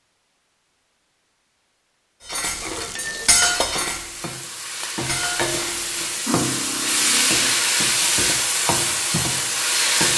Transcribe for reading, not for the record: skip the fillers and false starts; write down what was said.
(no speech)